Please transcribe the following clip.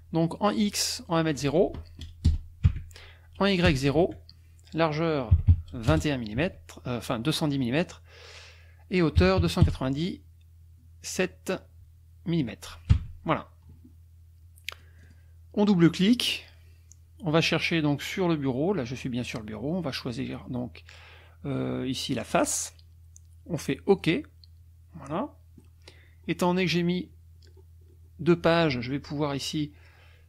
Donc en X, on va mettre 0. En Y, 0. Largeur 21 mm, enfin 210 mm. Et hauteur 297 mm. Voilà. On double-clique. On va chercher donc sur le bureau. Là, je suis bien sur le bureau. On va choisir donc ici la face. On fait OK. Voilà. Étant donné que j'ai mis 2 pages, je vais pouvoir ici